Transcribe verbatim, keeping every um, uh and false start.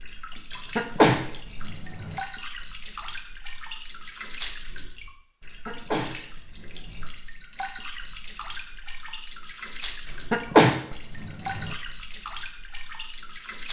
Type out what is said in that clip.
(no speech)